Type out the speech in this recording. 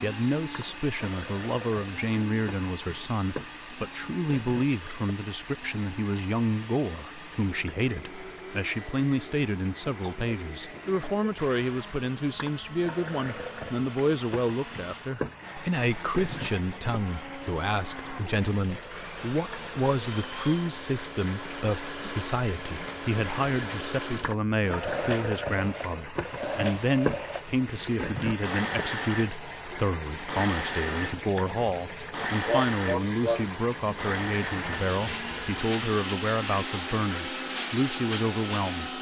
He had no suspicion that the lover of Jane Reardon was her son, but truly believed from the description that he was young Gore, whom she hated, as she plainly stated in several pages. The reformatory he was put into seems to be a good one, and the boys are well looked after. In a Christian tongue, you ask, gentlemen, what was the true system of society? He had hired Giuseppe Tolomeo to kill his grandfather, and then came to see if the deed had been executed thoroughly, almost daily, to Gore Hall, and finally, when Lucy broke off her engagement to Beryl, he told her of the whereabouts of Bernard. Lucy was overwhelmed,